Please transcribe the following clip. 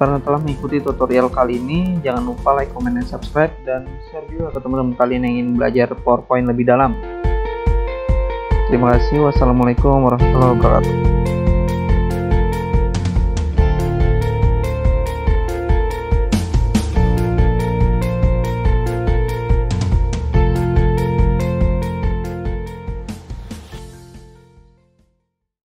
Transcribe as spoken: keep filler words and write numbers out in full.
Karena telah mengikuti tutorial kali ini, jangan lupa like, comment, dan subscribe, dan share juga ke teman-teman kalian yang ingin belajar PowerPoint lebih dalam. Terima kasih. Wassalamualaikum warahmatullahi wabarakatuh.